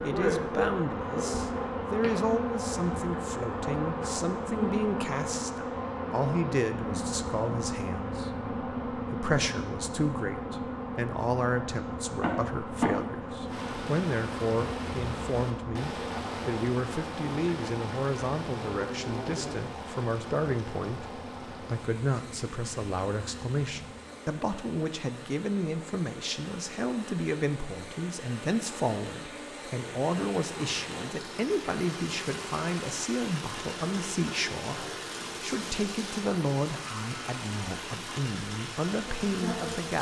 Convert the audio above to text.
It is boundless. There is always something floating, something being cast. All he did was to scald his hands. The pressure was too great, and all our attempts were utter failures. When, therefore, he informed me that we were 50 leagues in a horizontal direction distant from our starting point, I could not suppress a loud exclamation. The bottle which had given the information was held to be of importance, and thenceforward an order was issued that anybody who should find a sealed bottle on the seashore should take it to the Lord High Admiral of England under payment of the